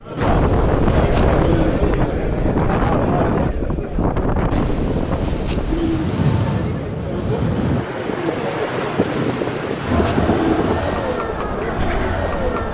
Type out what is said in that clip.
(no speech)